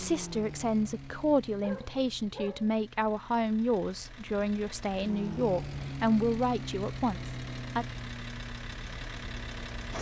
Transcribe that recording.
sister extends a cordial invitation to you to make our home yours during your stay in New York, and will write you at once.